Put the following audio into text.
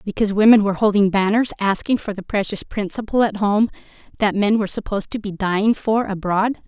because women were holding banners asking for the precious principle at home that men were supposed to be dying for abroad?